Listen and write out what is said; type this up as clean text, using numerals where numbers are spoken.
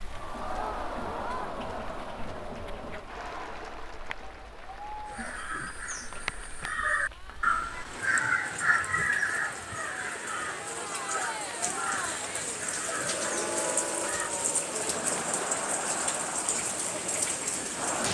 (no speech)